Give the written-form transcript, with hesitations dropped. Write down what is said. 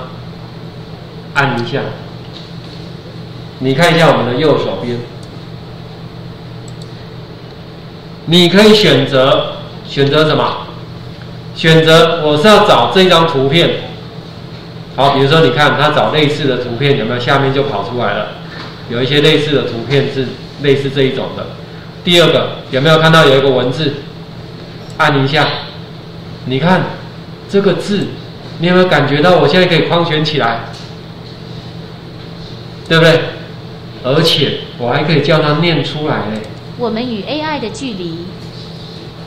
按一下。你看一下我们的右手边，你可以选择什么？选择我是要找这张图片。好，比如说你看它找类似的图片有没有？下面就跑出来了，有一些类似的图片是类似这一种的。第二个有没有看到有一个文字？按一下，你看这个字，你有没有感觉到我现在可以框选起来？对不对？而且我还可以叫它念出来嘞。我们与 AI 的距离。